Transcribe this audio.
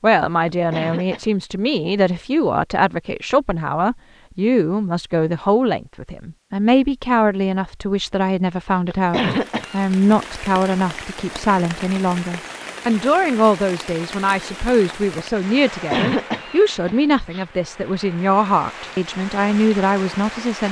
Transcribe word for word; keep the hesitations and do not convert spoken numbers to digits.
Well, my dear Naomi, it seems to me that if you are to advocate Schopenhauer, you must go the whole length with him. I may be cowardly enough to wish that I had never found it out. I am not coward enough to keep silent any longer. And during all those days when I supposed we were so near together, you showed me nothing of this that was in your heart. Engagement, I knew that I was not as essential